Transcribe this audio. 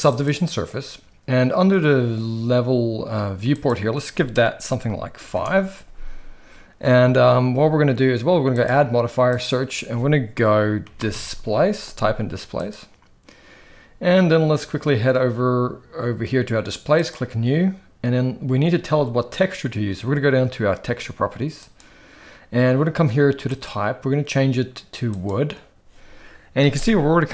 subdivision surface. And under the level viewport here, let's give that something like 5. And what we're going to do is, well, we're going to go add modifier, search, and we're going to go displace, type in displace. And then let's quickly head over here to our displace, click new, and then we need to tell it what texture to use. So we're going to go down to our texture properties, and we're going to come here to the type. We're going to change it to wood. And you can see we're already